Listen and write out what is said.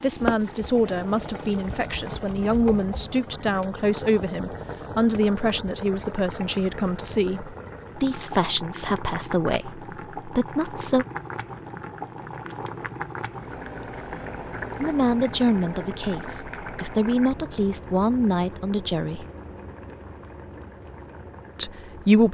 This man's disorder must have been infectious when the young woman stooped down close over him, under the impression that he was the person she had come to see. These fashions have passed away, but not so demand adjournment of the case, if there be not at least one knight on the jury. You will